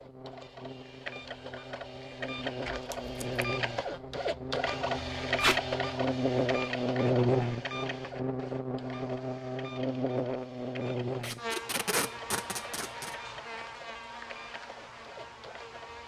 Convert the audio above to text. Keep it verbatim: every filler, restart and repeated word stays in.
(no speech)